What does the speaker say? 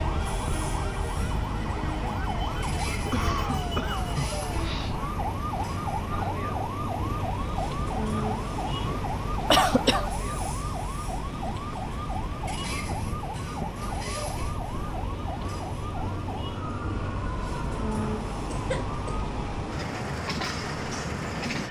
(no speech)